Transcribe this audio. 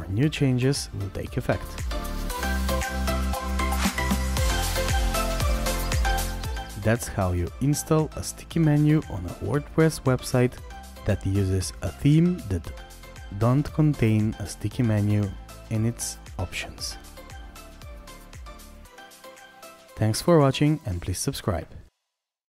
new changes will take effect. That's how you install a sticky menu on a WordPress website that uses a theme that don't contain a sticky menu in its options. Thanks for watching and please subscribe.